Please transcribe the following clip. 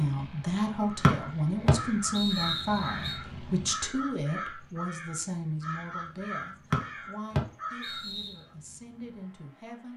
Now, that hotel, when it was consumed by fire, which to it was the same as mortal death, why, it either ascended into heaven